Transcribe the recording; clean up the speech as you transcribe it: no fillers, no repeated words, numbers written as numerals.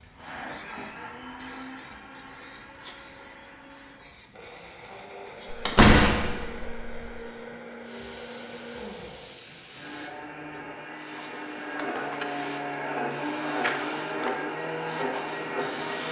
(no speech)